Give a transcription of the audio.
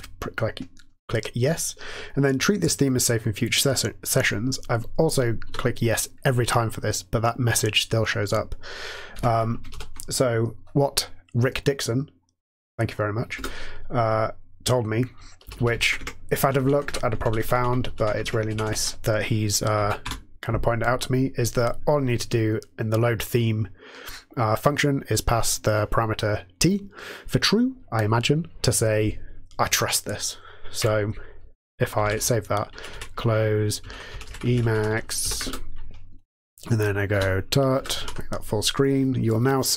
click yes, and then treat this theme as safe in future sessions. I've also clicked yes every time for this, but that message still shows up. So what Rick Dixon, thank you very much, told me, which if I'd have looked I'd have probably found, but it's really nice that he's kind of pointed out to me, is that all I need to do in the load theme function is pass the parameter t for true, I imagine, to say I trust this. So if I save that, close Emacs, and then I go tut, make that full screen, you'll now see